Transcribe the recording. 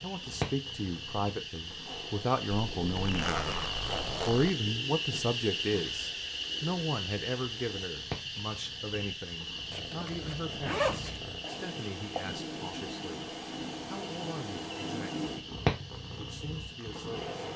I want to speak to you privately, without your uncle knowing about it, or even what the subject is. No one had ever given her much of anything, not even her parents. Stephanie, he asked cautiously, how old are you exactly? It seems to be a service.